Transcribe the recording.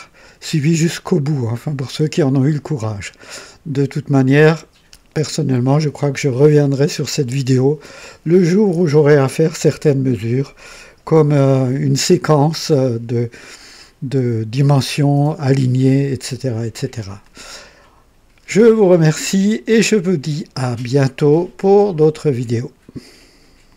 suivi jusqu'au bout, enfin pour ceux qui en ont eu le courage. De toute manière, personnellement, je crois que je reviendrai sur cette vidéo le jour où j'aurai à faire certaines mesures, comme une séquence de dimensions alignées, etc., etc. Je vous remercie et je vous dis à bientôt pour d'autres vidéos.